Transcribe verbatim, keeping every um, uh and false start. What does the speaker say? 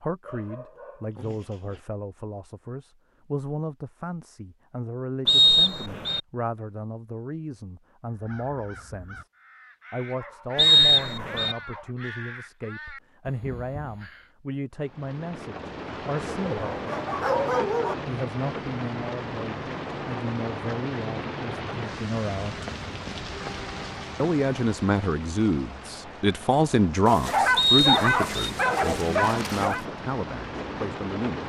Her creed, like those of her fellow philosophers, was one of the fancy and the religious sentiment, rather than of the reason and the moral sense. I watched all the morning for an opportunity of escape, and here I am. Will you take my message, or see her? He has not been in all day, and you know very well that he has been around. Oleaginous matter exudes. It falls in drops through the apertures into a wide-mouthed calabash placed underneath.